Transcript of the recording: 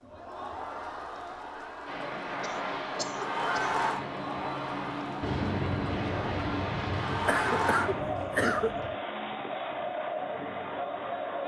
(no speech)